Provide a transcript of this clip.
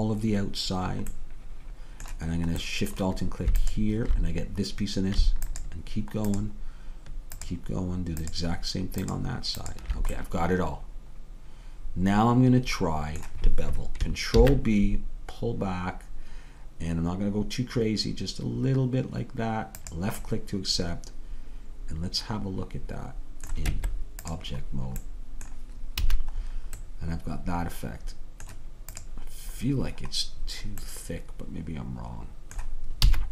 all of the outside, and I'm going to Shift Alt and click here, and I get this piece of this, and keep going, do the exact same thing on that side. Okay, I've got it all. Now I'm going to try to bevel. Control B, pull back, and I'm not going to go too crazy, just a little bit like that. Left click to accept, and let's have a look at that in object mode. And I've got that effect. I feel like it's too thick, but maybe I'm wrong.